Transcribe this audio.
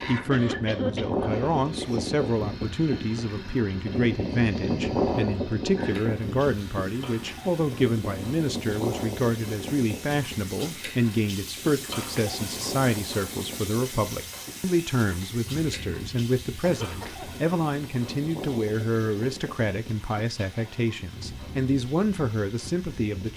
He furnished Mademoiselle Clarence with several opportunities of appearing to great advantage, and in particular at a garden party which, although given by a minister, was regarded as really fashionable, and gained its first success in society circles for the Republic. On friendly terms with ministers and with the President, Eveline continued to wear her aristocratic and pious affectations, and these won for her the sympathy of the